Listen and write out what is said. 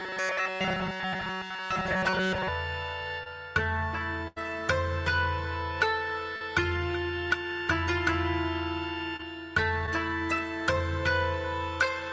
(no speech)